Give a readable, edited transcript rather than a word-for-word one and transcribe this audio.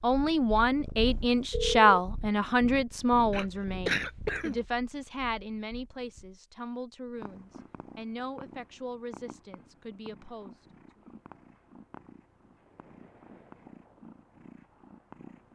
Only one 8-inch shell and 100 small ones remained. The defenses had in many places tumbled to ruins, and no effectual resistance could be opposed.